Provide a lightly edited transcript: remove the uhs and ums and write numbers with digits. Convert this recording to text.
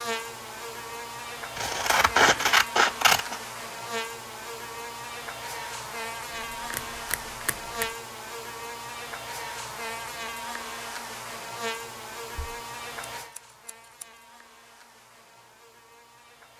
(no speech)